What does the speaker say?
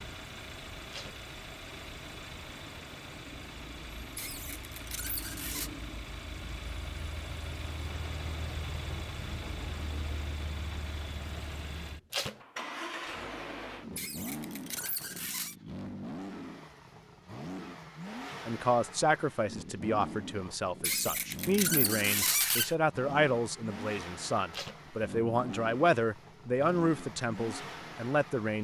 And caused sacrifices to be offered to himself as such. In Mizni's reign, they set out their idols in the blazing sun, but if they want dry weather, they unroof the temples and let the rain